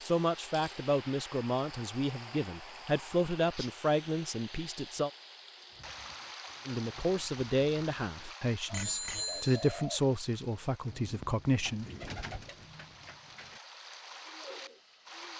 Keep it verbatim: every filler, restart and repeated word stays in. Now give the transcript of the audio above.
So much fact about Miss Grammont as we have given had floated up in fragments and pieced itself in the course of a day and a half to the different sources or faculties of cognition.